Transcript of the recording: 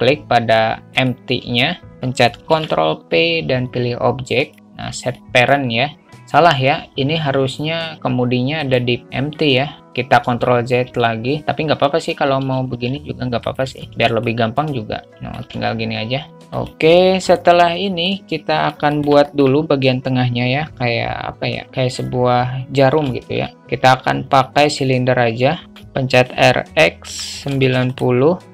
klik pada empty-nya, pencet Ctrl P dan pilih objek. Nah, set parent ya. Salah ya, ini harusnya kemudinya ada di empty ya. Kita Ctrl Z lagi, tapi nggak apa-apa sih kalau mau begini juga nggak apa-apa sih, biar lebih gampang juga. Nah, tinggal gini aja. Oke, setelah ini kita akan buat dulu bagian tengahnya ya, kayak apa ya, kayak sebuah jarum gitu ya. Kita akan pakai silinder aja, pencet RX 90.